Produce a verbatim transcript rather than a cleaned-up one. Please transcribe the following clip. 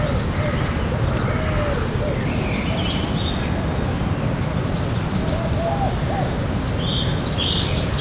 (no speech)